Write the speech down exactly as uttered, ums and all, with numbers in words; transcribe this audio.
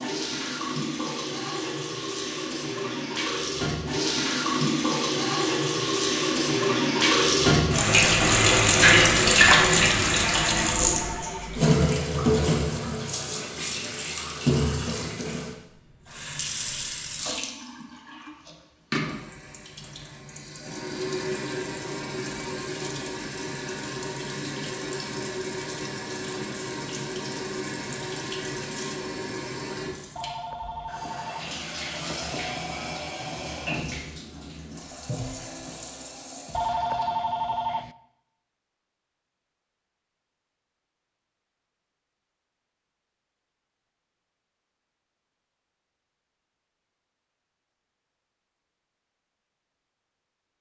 (no speech)